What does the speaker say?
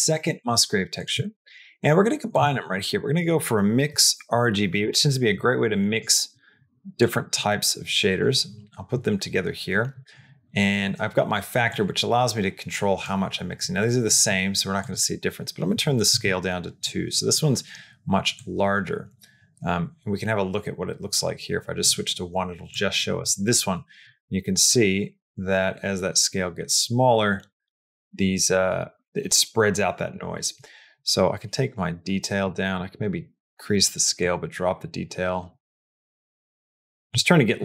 second Musgrave texture. And we're going to combine them right here. We're going to go for a mix RGB, which tends to be a great way to mix different types of shaders. I'll put them together here. And I've got my factor, which allows me to control how much I'm mixing. Now, these are the same, so we're not going to see a difference, but I'm going to turn the scale down to 2. So this one's much larger. And we can have a look at what it looks like here. If I just switch to 1, it'll just show us this one. You can see that as that scale gets smaller, it spreads out that noise. So I can take my detail down. I can maybe increase the scale, but drop the detail. Just trying to get